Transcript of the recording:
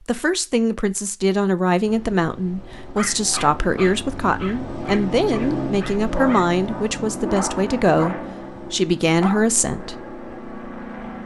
The first thing the princess did on arriving at the mountain was to stop her ears with cotton, and then, making up her mind which was the best way to go, she began her ascent.